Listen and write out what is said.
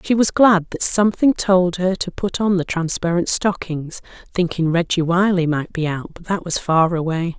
She was glad that something told her to put on the transparent stockings, thinking Reggie Wiley might be out, but that was far away.